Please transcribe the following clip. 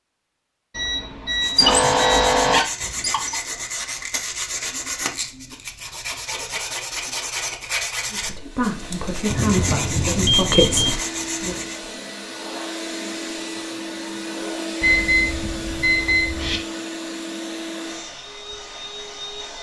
Put it back and put your hands back into his pockets.